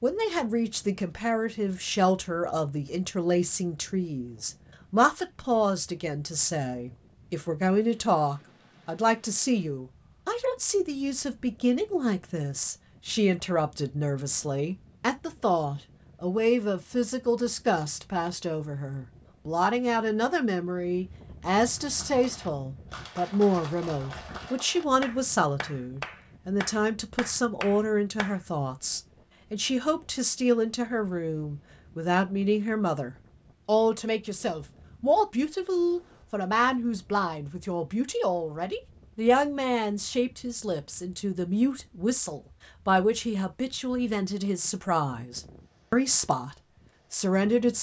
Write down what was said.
When they had reached the comparative shelter of the interlacing trees, Moffatt paused again to say: "If we're going to talk, I'd like to see you." "I don't see the use of beginning like this," she interrupted nervously. At the thought a wave of physical disgust passed over her, blotting out another memory as distasteful but more remote. What she wanted was solitude and the time to put some order into her thoughts, and she hoped to steal into her room without meeting her mother. "All to make yourself more beautiful for a man who's blind with your beauty already?" The young man shaped his lips into the mute whistle by which he habitually vented his surprise. Mary's spot surrendered its